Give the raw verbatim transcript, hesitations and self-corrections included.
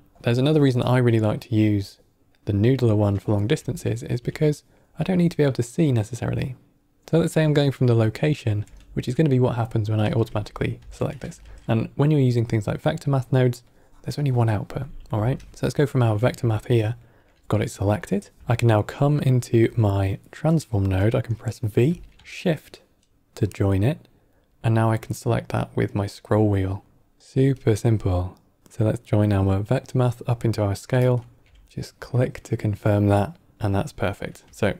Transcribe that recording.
There's another reason I really like to use the noodler one for long distances is because I don't need to be able to see necessarily. So let's say I'm going from the location, which is going to be what happens when I automatically select this. And when you're using things like vector math nodes, there's only one output, all right? So let's go from our vector math here. Got it selected. I can now come into my transform node. I can press V, shift to join it. And now I can select that with my scroll wheel. Super simple. So let's join our vector math up into our scale. Just click to confirm that, and that's perfect. So